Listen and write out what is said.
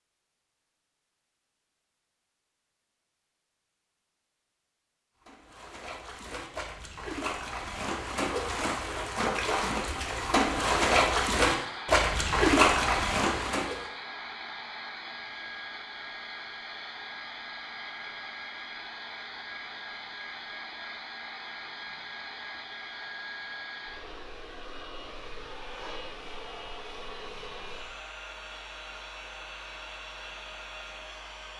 (no speech)